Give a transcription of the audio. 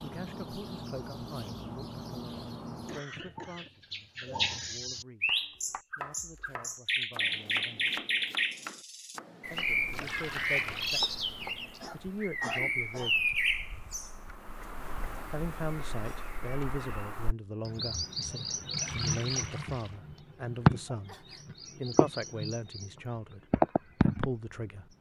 Cast a potent cloak up high and walked up along, throwing swift glances at the wall of reeds, now to the turret rushing by the other end. Evidently, the sort of bed was set, but he knew it could not be avoided. Having found the site, barely visible at the end of the long gun, he said, in the name of the Father and of the Son, in the Cossack way learnt in his childhood, and pulled the trigger.